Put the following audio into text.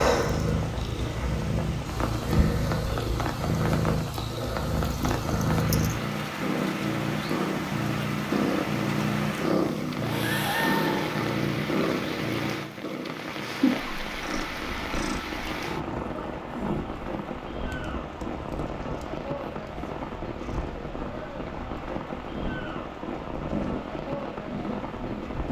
(no speech)